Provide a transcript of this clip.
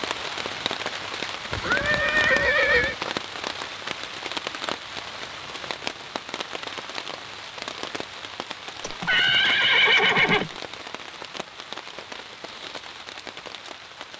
(no speech)